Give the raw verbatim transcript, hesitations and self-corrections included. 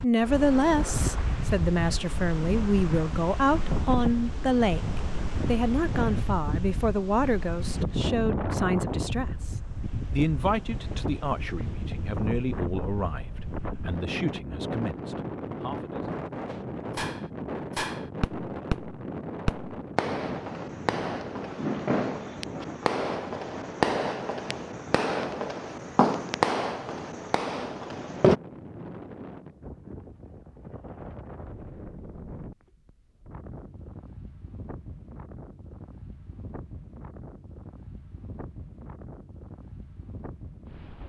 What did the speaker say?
"Nevertheless," said the master firmly, "we will go out on the lake." They had not gone far before the water ghost showed signs of distress. The invited to the archery meeting have nearly all arrived, and the shooting has commenced. Half a dozen.